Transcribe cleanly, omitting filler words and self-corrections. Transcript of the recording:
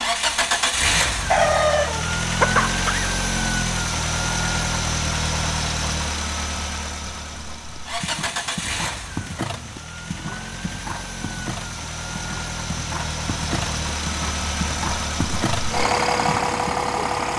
(no speech)